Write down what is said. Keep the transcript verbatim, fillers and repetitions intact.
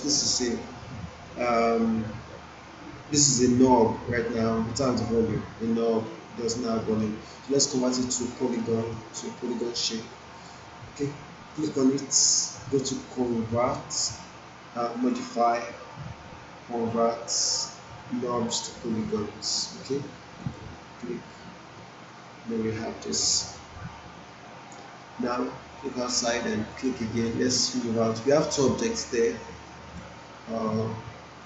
this is a um, this is a knob right now without the volume. The knob doesn't have volume. So let's convert it to a polygon, to a polygon shape. Okay, click on it, go to convert, uh, modify, convert knobs to polygons. Okay, click. Then we have this. Now click outside and click again. Let's move out. We have two objects there. Uh,